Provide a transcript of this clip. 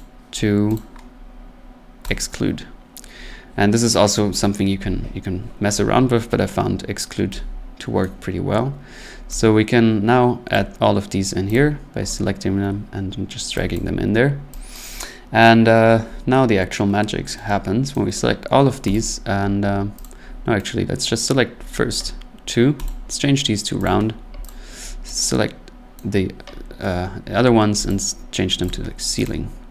to exclude. And this is also something you can mess around with, but I found exclude to work pretty well. So we can now add all of these in here by selecting them and just dragging them in there. And now the actual magic happens when we select all of these. And no, actually, let's just select first 2. Let's change these to round. Select the other ones and change them to the ceiling.